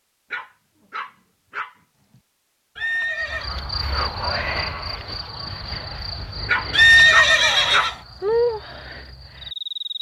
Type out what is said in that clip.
(no speech)